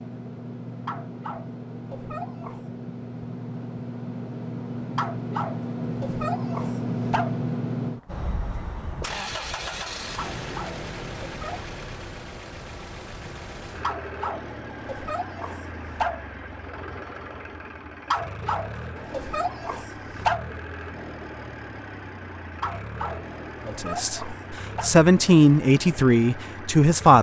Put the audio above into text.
1783 to his father.